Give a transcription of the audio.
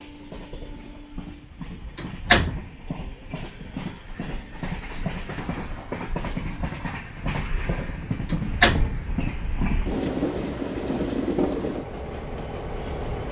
(no speech)